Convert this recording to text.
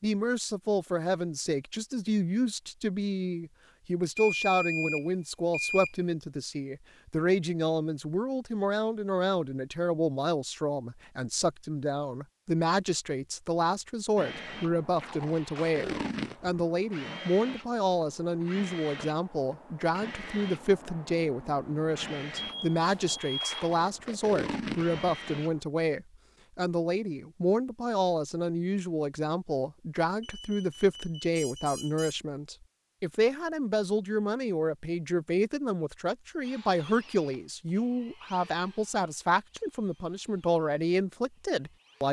Be merciful for heaven's sake, just as you used to be. He was still shouting when a wind squall swept him into the sea. The raging elements whirled him around and around in a terrible maelstrom and sucked him down. The magistrates, the last resort, were rebuffed and went away. And the lady, mourned by all as an unusual example, dragged through the 5th day without nourishment. The magistrates, the last resort, were rebuffed and went away. And the lady, mourned by all as an unusual example, dragged through the 5th day without nourishment. If they had embezzled your money or paid your faith in them with treachery, by Hercules, you have ample satisfaction from the punishment already inflicted.